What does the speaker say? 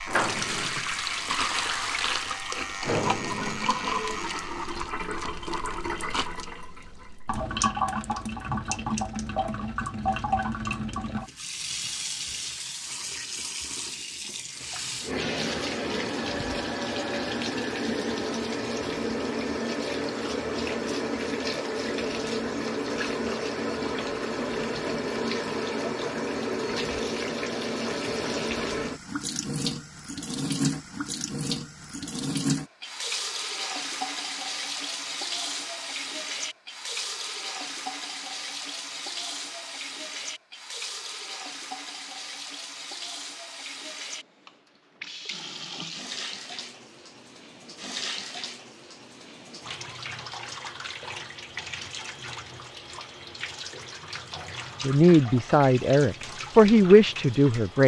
The need beside Eric, for he wished to do her great